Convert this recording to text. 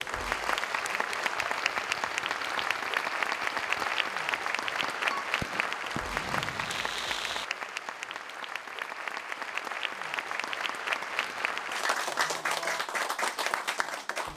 (no speech)